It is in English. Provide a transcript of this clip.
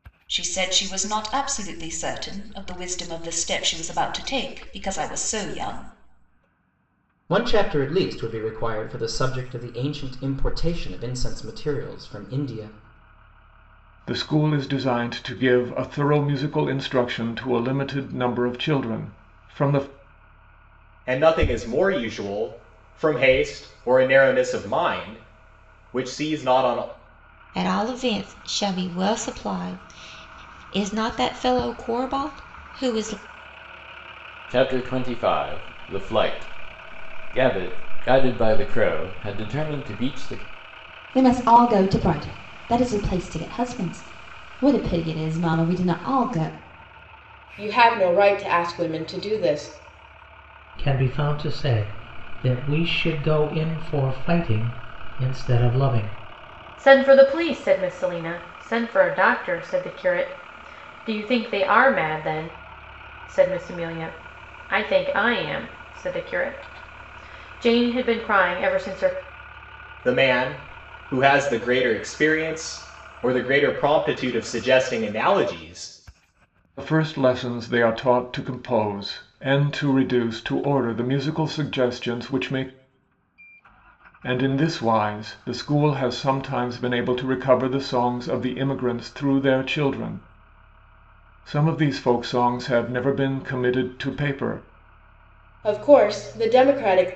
She said she was not absolutely certain of the wisdom of the step she was about to take, because I was so young. One chapter at least would be required for the subject of the ancient importation of incense materials from India. The school is designed to give a thorough musical instruction to a limited number of children. And nothing is more usual from haste or a narrowness of mind, which sees not on all. At all events shall be well supplied. Is not that fellow Corbould, who is... Chapter 25. The Flight. Gabbett, guided by the crow, had determined to beach the... We must all go to Brighton. That is the place to get husbands. What a pity it is, Mamma, we did not all go. You have no right to ask women to do this. Can be found to say that we should go in for fighting instead of loving. Send for the police, said Miss Selina. Send for a doctor, said the curate. Do you think they are mad, then? Said Miss Amelia. I think I am, said the curate. Jane had been crying ever since her... The man who has the greater experience or the greater promptitude of suggesting analogies. The first lessons they are taught to compose and to reduce to order the musical suggestions which make... And in this wise the school has sometimes been able to recover the songs of the immigrants through their children. Some of these folk songs have never been committed to paper. Of course, the democratic...